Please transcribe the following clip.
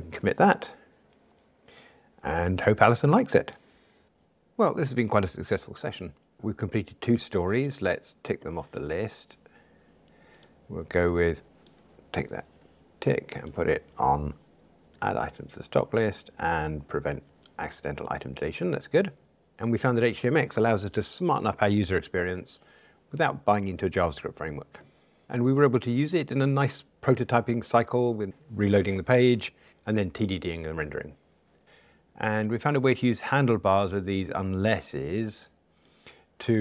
Commit that, and hope Alison likes it. Well, this has been quite a successful session. We've completed 2 stories. Let's tick them off the list. We'll go with, take that tick and put it on add item to the stock list and prevent accidental item deletion. That's good. And we found that HTMX allows us to smarten up our user experience without buying into a JavaScript framework. And we were able to use it in a nice prototyping cycle with reloading the page and then TDDing and rendering. And we found a way to use handlebars with these unlesses